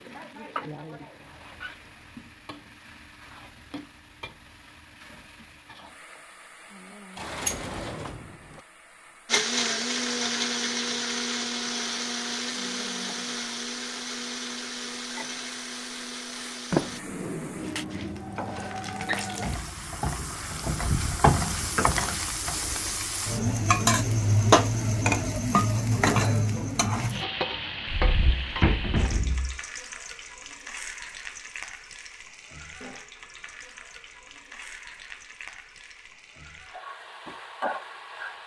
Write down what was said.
(no speech)